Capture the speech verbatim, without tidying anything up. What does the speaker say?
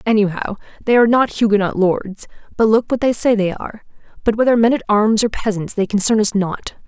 Anyhow, they are not Huguenot lords, but look what they say they are. But whether men-at-arms or peasants they concern us not.